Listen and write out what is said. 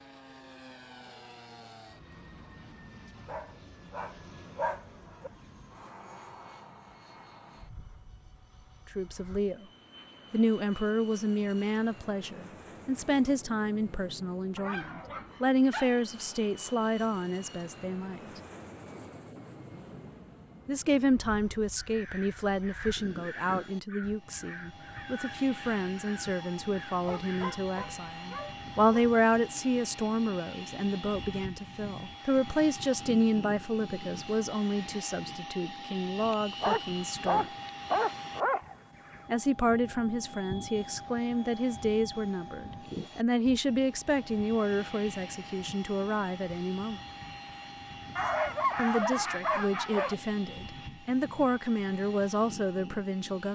Troops of Leo. The new emperor was a mere man of pleasure and spent his time in personal enjoyment, letting affairs of state slide on as best they might. This gave him time to escape, and he fled in a fishing boat out into the Euxine with a few friends and servants who had followed him into exile. While they were out at sea, a storm arose, and the boat began to fill. To replace Justinian by Philippicus was only to substitute King Log for King Stork. As he parted from his friends, he exclaimed that his days were numbered, and that he should be expecting the order for his execution to arrive at any moment. From the district which it defended, and the corps commander was also the provincial governor.